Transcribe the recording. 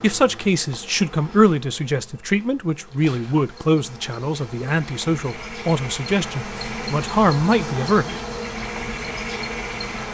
If such cases should come early to suggestive treatment, which really would close the channels of the antisocial autosuggestion, much harm might be averted.